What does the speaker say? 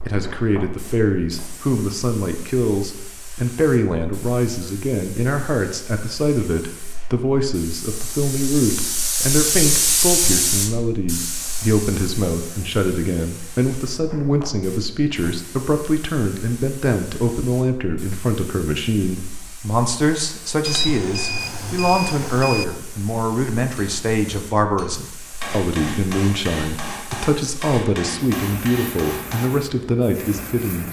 It has created the fairies, whom the sunlight kills, and fairyland rises again in our hearts at the sight of it. The voices of the filmy root, and their faint, soul-piercing melodies. He opened his mouth and shut it again, and with a sudden wincing of his features, abruptly turned and bent down to open the lantern in front of her machine. Monsters, such as he is, belong to an earlier and more rudimentary stage of barbarism. Holiday in moonshine. It touches all that is sweet and beautiful, and the rest of the night is hidden.